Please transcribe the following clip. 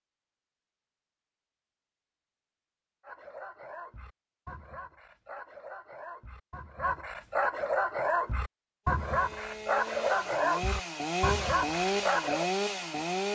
(no speech)